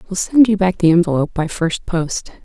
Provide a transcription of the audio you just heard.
We'll send you back the envelope by first post.